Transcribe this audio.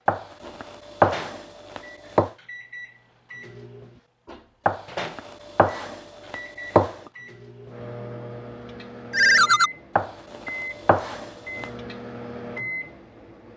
(no speech)